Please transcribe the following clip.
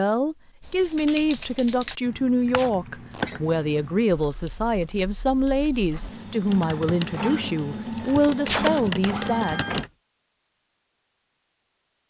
Well, give me leave to conduct you to New York, where the agreeable society of some ladies, to whom I will introduce you, will dispel these sad